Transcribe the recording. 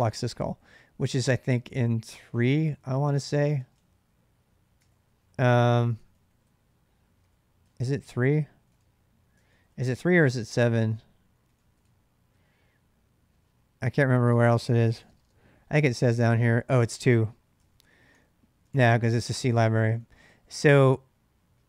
Lock Syscall, which is, I think, in 3, I want to say. Is it 3? Is it 3 or is it 7? I can't remember where else it is. I think it says down here. Oh, it's 2. Yeah, because it's a C library. So